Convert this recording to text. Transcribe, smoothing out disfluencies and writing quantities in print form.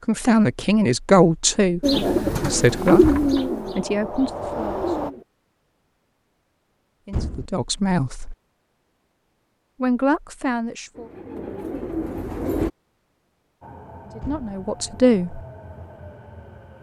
Confound the king and his gold too, said Gluck, and he opened the flask into the dog's mouth. When Gluck found that Schwartz did not know what to do,